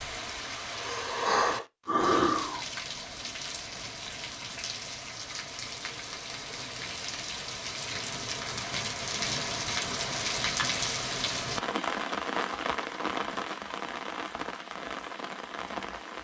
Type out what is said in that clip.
(no speech)